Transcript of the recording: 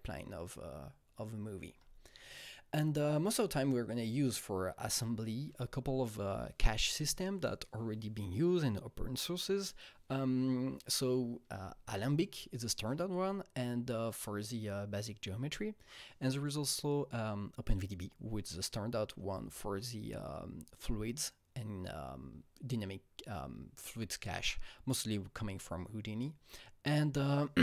plane of a movie. And most of the time we're going to use for assembly a couple of cache systems that are already being used in open sources. Alembic is a standard one, and for the basic geometry. And there is also OpenVDB, which is a standard one for the fluids and dynamic fluids cache, mostly coming from Houdini. And